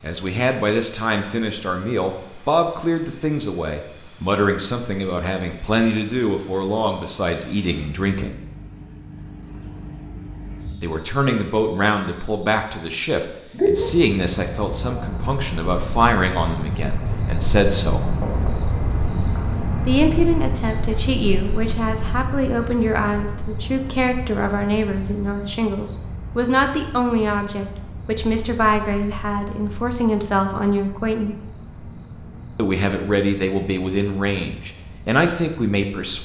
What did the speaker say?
As we had by this time finished our meal, Bob cleared the things away, muttering something about having plenty to do before long besides eating and drinking. They were turning the boat round to pull back to the ship, and seeing this I felt some compunction about firing on them again, and said so. The impudent attempt to cheat you, which has happily opened your eyes to the true character of our neighbors in North Shingles, was not the only object which Mr. Bygrave had in forcing himself on your acquaintance. We have it ready, they will be within range, and I think we may persuade